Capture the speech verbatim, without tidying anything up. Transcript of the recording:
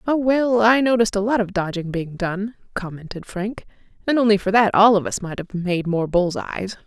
"Oh, well, I noticed a lot of dodging being done," commented Frank. "And only for that all of us might have made more bullseyes."